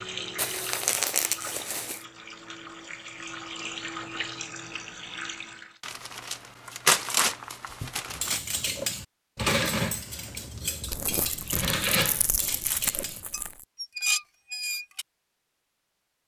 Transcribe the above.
(no speech)